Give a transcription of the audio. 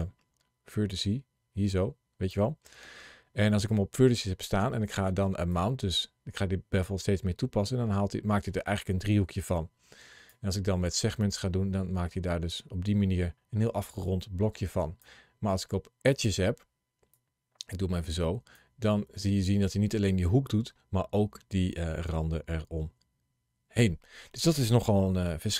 vertices, hier zo, weet je wel. En als ik hem op vertices heb staan en ik ga dan een mount, dus ik ga dit bevel steeds meer toepassen, dan maakt hij er eigenlijk een driehoekje van. En als ik dan met segments ga doen, dan maakt hij daar dus op die manier een heel afgerond blokje van. Maar als ik op edges heb, ik doe hem even zo, dan zie je zien dat hij niet alleen die hoek doet, maar ook die randen eromheen. Dus dat is nogal een verschil.